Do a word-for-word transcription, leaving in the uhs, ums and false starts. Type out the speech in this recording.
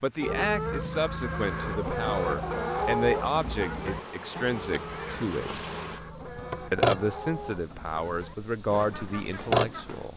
But the act is subsequent to the power, and the object is extrinsic to it, of the sensitive powers with regard to the intellectual.